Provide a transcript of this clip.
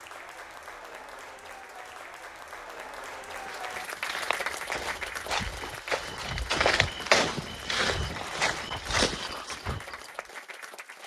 (no speech)